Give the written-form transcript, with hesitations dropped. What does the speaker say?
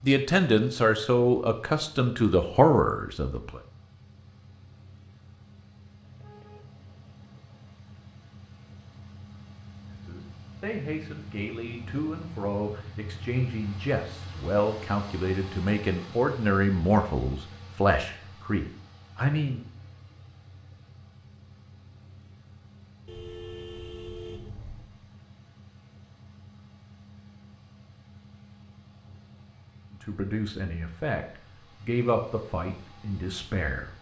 The attendants are so accustomed to the horrors of the place. They hasten gaily to and fro, exchanging jests well calculated to make an ordinary mortal's flesh creep. I mean to produce any effect, gave up the fight in despair.